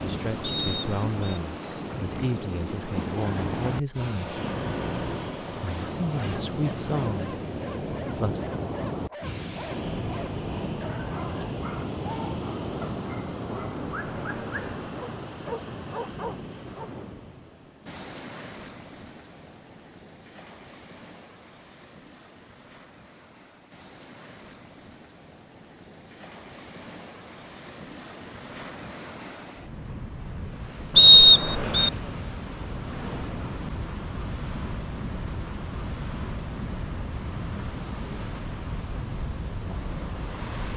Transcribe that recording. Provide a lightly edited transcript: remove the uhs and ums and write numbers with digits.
stretched with brown rose as easily as if he had worn them all his life, and singing a sweet song, fluttered.